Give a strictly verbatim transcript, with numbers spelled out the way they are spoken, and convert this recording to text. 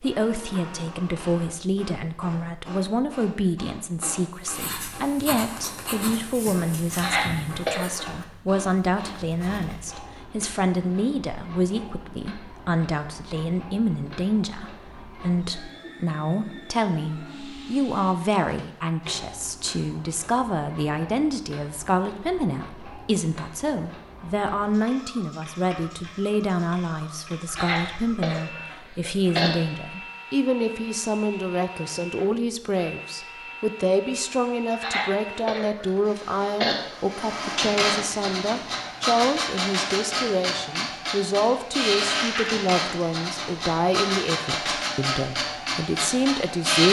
The oath he had taken before his leader and comrade was one of obedience and secrecy, and yet the beautiful woman who was asking him to trust her was undoubtedly in earnest. His friend and leader was equally, undoubtedly in imminent danger. And now, tell me, you are very anxious to discover the identity of the Scarlet Pimpernel, isn't that so? There are nineteen of us ready to lay down our lives for the Scarlet Pimpernel if he is in danger. Even if he summoned Orecus and all his braves, would they be strong enough to break down that door of iron or cut the chains asunder? Charles, in his desperation, resolved to rescue the beloved ones or die in the effort, and it seemed a deserved